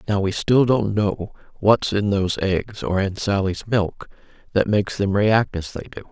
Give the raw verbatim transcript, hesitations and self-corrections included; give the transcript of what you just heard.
Now, we still don't know what's in those eggs or in Sally's milk that makes them react as they do.